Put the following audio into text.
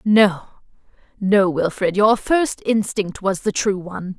No, Wilfred, your first instinct was the true one.